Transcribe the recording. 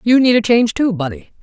You need a change too, buddy.